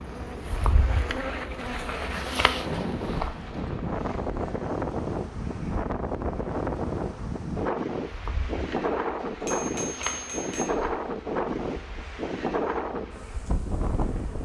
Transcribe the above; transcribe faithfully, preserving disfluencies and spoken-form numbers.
(no speech)